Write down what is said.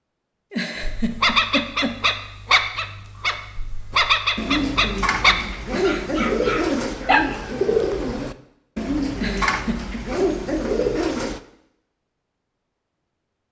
(no speech)